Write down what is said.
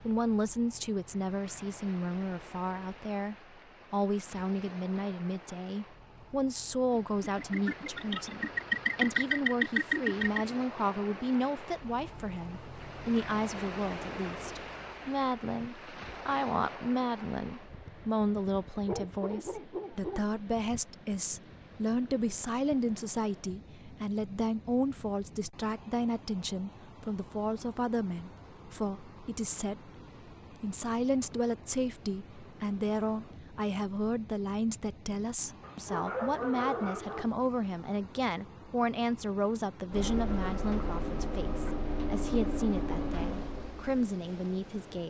when one listens to its never-ceasing murmur far out there, always sounding at midnight and midday, one's soul goes out to meet eternity. And even were he free, Magdalen Crawford would be no fit wife for him, in the eyes of the world at least. "Madeline, I want Madeline," moaned the little plaintive voice. "The third behest is, learn to be silent in society, and let thine own faults distract thine attention from the faults of other men. For it is said, 'In silence dwelleth safety,' and thereon I have heard the lines that tell us." What madness had come over him, and again, for an answer, rose up the vision of Magdalen Crawford's face, as he had seen it that day, crimsoning beneath his gaze.